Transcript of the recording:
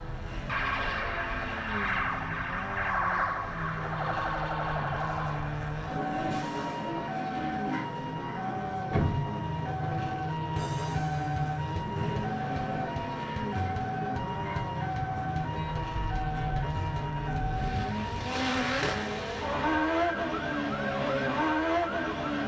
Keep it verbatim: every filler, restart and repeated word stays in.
(no speech)